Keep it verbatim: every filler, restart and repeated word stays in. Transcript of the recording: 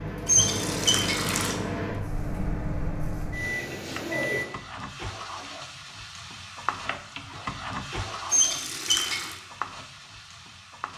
(no speech)